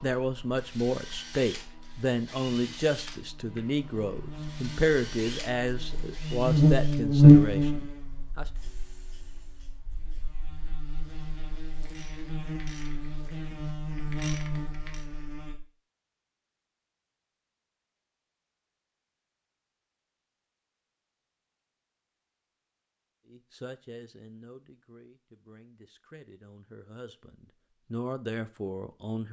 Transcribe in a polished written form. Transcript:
There was much more at stake than only justice to the negroes, imperative as was that consideration. Such as in no degree to bring discredit on her husband, nor therefore on